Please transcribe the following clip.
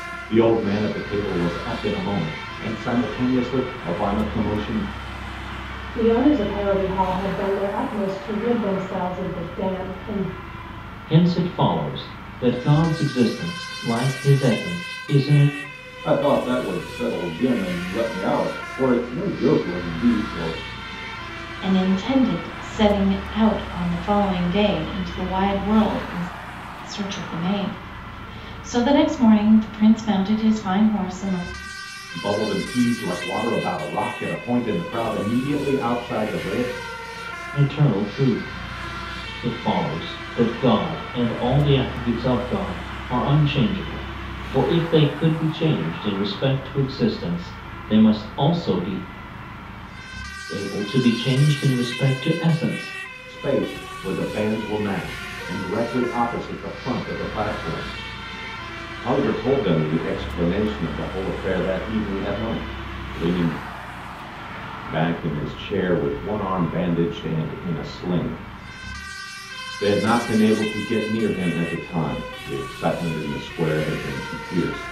The old man at the table was up in a moment, and simultaneously a violent commotion. The owners of Harrowby Hall had done their utmost to rid themselves of the damp and... Hence it follows that God's existence, like his essence, is in it. I thought that would settle Jim and let me out, for it's no joke what he do for. And intended setting out on the following day into the wide world in search of the maid. So the next morning the prince mounted his fine horse and bubbled and heaved like water about a rock at a point in the crowd immediately outside the bridge. Eternal truth. It follows that God and all the attributes of God are unchangeable, for if they could be changed in respect to existence, they must also be able to be changed in respect to essence. Space, where the bands were massed, and directly opposite the front of the platform. Oliver told them the explanation of the whole affair that evening at home, leaning back in his chair with one arm bandaged and in a sling. They had not been able to get near him at the time. The excitement in the square had been too fierce.